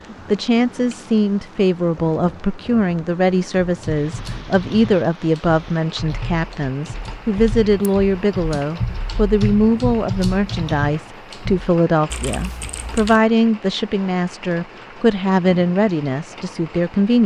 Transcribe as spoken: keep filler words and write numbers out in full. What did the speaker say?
The chances seemed favorable of procuring the ready services of either of the above-mentioned captains, who visited Lawyer Bigelow for the removal of the merchandise to Philadelphia, providing the shipping master could have it in readiness to suit their convenience.